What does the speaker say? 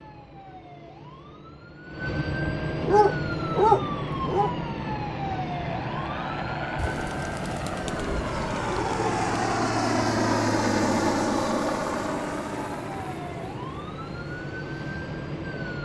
(no speech)